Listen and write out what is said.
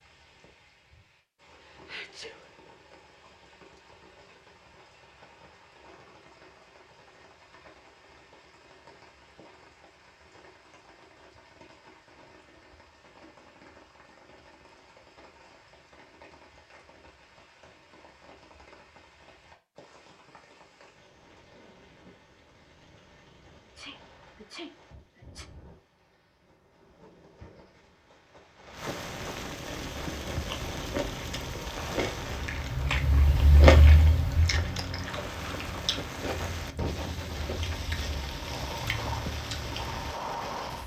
Achoo.